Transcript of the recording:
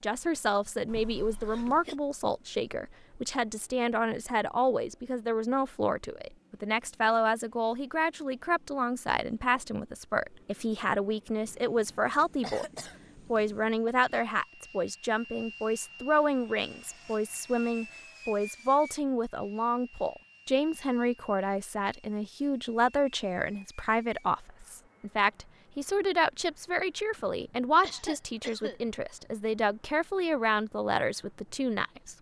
Jess herself said maybe it was the remarkable salt shaker, which had to stand on its head always because there was no floor to it. With the next fellow as a goal, he gradually crept alongside and passed him with a spurt. If he had a weakness, it was for healthy boys. Boys running without their hats, boys jumping, boys throwing rings, boys swimming, boys vaulting with a long pole. James Henry Cordyce sat in a huge leather chair in his private office. In fact, he sorted out chips very cheerfully and watched his teachers with interest as they dug carefully around the letters with the 2 knives.